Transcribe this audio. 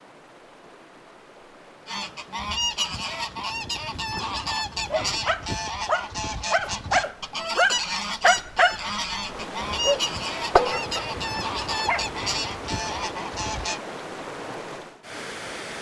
(no speech)